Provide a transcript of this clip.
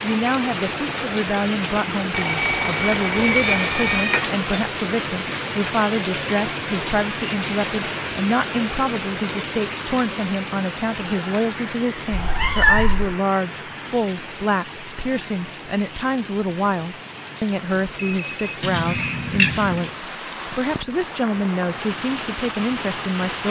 You now have the fruits of rebellion brought home to you, a brother wounded and a prisoner, and perhaps a victim, a father distressed, his privacy interrupted, and not improbably his estates torn from him on account of his loyalty to his king." Her eyes were large, full, black, piercing, and at times a little wild. Looking at her through his thick brows, in silence, "Perhaps this gentleman knows. He seems to take an interest in my story."